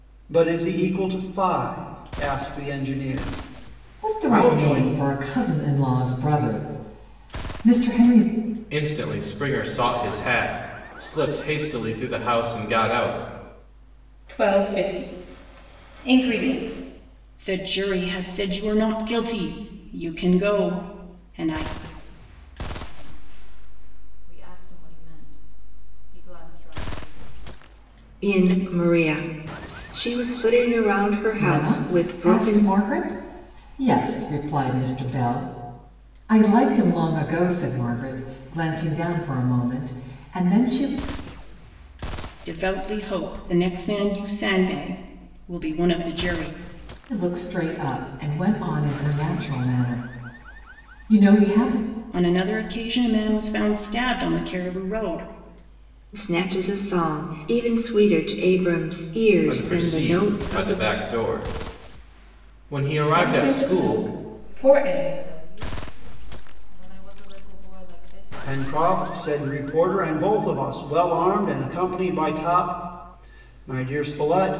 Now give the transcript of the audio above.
But is he equal to 5? Asked the engineer. What's the right name for a cousin-in-law's brother? Mr. Henry... Instantly, Springer sought his hat, slipped hastily through the house, and got out. 12.50. Ingredients. The jury have said you are not guilty. You can go. And I... We asked him what he meant. He glanced right. In Maria. She was footing around her house with broken... Margaret? Yes, replied Mr. Bell. I liked him long ago, said Margaret, glancing down for a moment, and then she... Devoutly hope the next man you sandbag will be one of the jury. He looked straight up and went on in her natural manner. You know we haven't... On another occasion, a man was found stabbed on the Caribou Road. Snatches a song, even sweeter to Abram's ears than the notes of the back door. When he arrived at school... 4 eggs. Pencroft, said the reporter, and both of us, well armed and accompanied by Top. My dear Spilett,